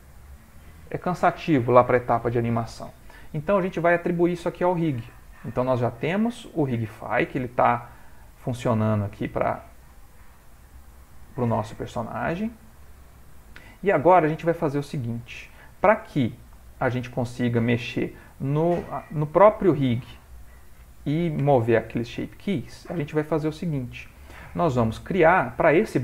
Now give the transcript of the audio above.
é cansativo lá para a etapa de animação. Então a gente vai atribuir isso aqui ao rig. Então nós já temos o Rigify, que ele está funcionando aqui para o nosso personagem. E agora a gente vai fazer o seguinte, para que a gente consiga mexer no próprio rig e mover aqueles shape keys, a gente vai fazer o seguinte, nós vamos criar para esse